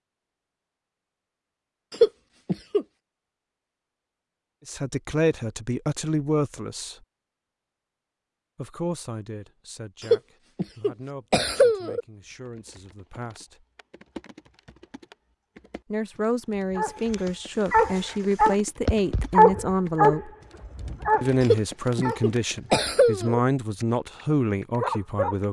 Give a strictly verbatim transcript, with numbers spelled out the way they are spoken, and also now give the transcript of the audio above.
This had declared her to be utterly worthless. Of course I did, said Jack, who had no objection to making assurances of the past. Nurse Rosemary's fingers shook as she replaced the eighth in its envelope. Even in his present condition, his mind was not wholly occupied with